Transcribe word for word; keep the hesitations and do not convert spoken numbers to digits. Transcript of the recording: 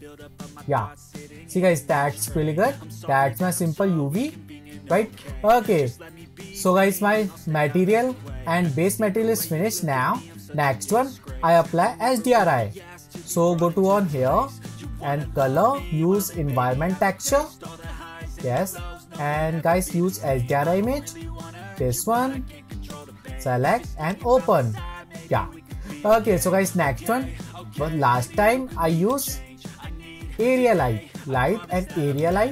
Yeah, see guys, that's really good. That's my simple U V, right? Okay, so guys, my material and base material is finished. Now next one, I apply S D R I. So go to on here and color, use environment texture, yes, and guys use S D R I image, this one, select and open. Yeah, okay, so guys, next one, but last time I use area light light and area light